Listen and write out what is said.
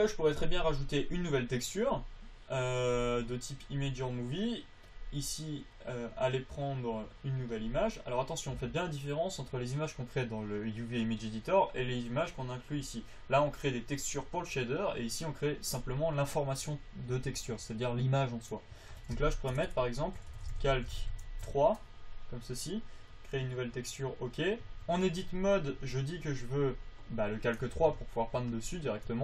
Je pourrais très bien rajouter une nouvelle texture de type Image or Movie. Ici, aller prendre une nouvelle image. Alors attention, faites bien la différence entre les images qu'on crée dans le UV Image Editor et les images qu'on inclut ici. Là, on crée des textures pour le shader et ici, on crée simplement l'information de texture, c'est-à-dire l'image en soi. Donc là, je pourrais mettre par exemple Calc 3, comme ceci, créer une nouvelle texture, OK. En Edit Mode, je dis que je veux le Calc 3 pour pouvoir peindre dessus directement.